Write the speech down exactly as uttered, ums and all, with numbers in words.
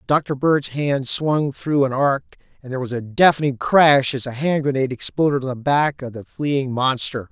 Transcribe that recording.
Doctor Bird's hand swung through an arc, and there was a deafening crash as a hand grenade exploded on the back of the fleeing monster.